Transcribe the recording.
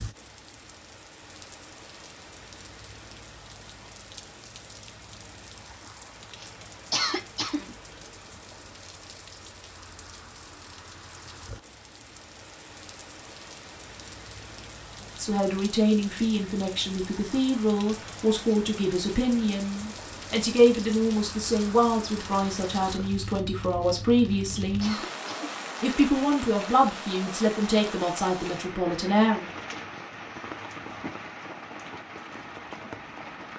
So how the retaining fee in connection with the cathedral was called to give his opinion, and he gave it in almost the same words with Bryce had had him use 24 hours previously. If people want to have blood feuds, let them take them outside the metropolitan area.